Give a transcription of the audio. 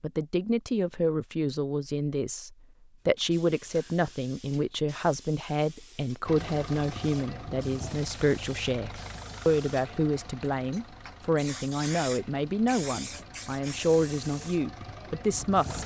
but the dignity of her refusal was in this, that she would accept nothing in which her husband had and could have no human, that is, no spiritual share. Word about who is to blame. For anything I know, it may be no one. I am sure it is not you. But this must